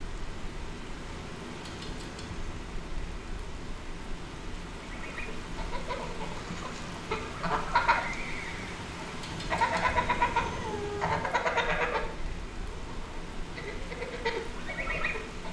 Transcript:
(no speech)